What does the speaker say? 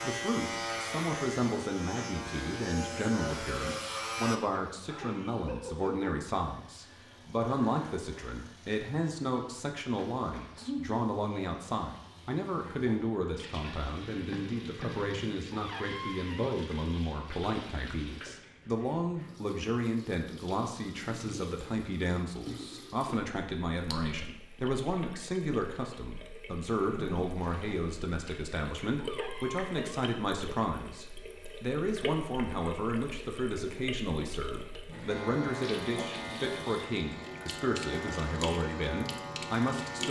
The fruit somewhat resembles in magnitude and general appearance one of our citron melons of ordinary size. But unlike the citron, it has no sectional lines drawn along the outside. I never could endure this compound, and indeed the preparation is not greatly in vogue among the more polite Typees. The long, luxuriant, and glossy tresses of the Typee damsels often attracted my admiration. There was one singular custom observed in old Morheo's domestic establishment, which often excited my surprise. There is one form, however, in which the fruit is occasionally served, that renders it a dish fit for a king. Discursive as I have already been, I must still